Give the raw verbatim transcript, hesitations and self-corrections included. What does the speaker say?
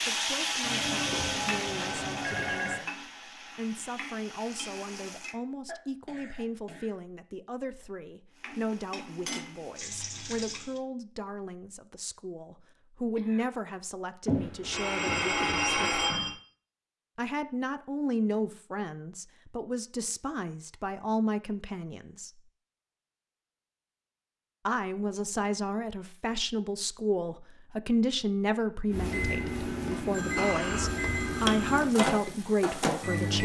But first my comparing myself to the insect, and suffering also under the almost equally painful feeling that the other three, no doubt wicked boys, were the curled darlings of the school, who would never have selected me to share their wickedness with them. I had not only no friends, but was despised by all my companions. I was a sizar at a fashionable school, a condition never premeditated. For the boys, I hardly felt grateful for the charity